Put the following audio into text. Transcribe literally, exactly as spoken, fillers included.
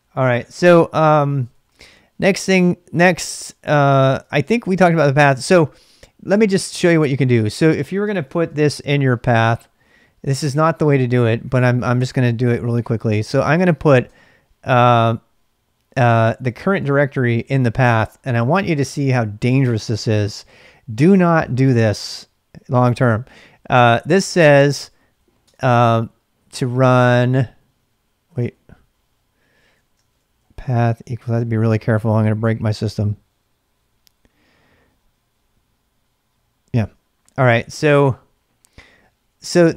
All right. So um, next thing, next, uh, I think we talked about the path. So let me just show you what you can do. So if you were going to put this in your path, this is not the way to do it, but I'm, I'm just going to do it really quickly. So I'm going to put uh, uh, the current directory in the path, and I want you to see how dangerous this is. Do not do this long term. Uh, this says uh, to run, wait, path equals, I have to be really careful. I'm going to break my system. Yeah. All right. So, so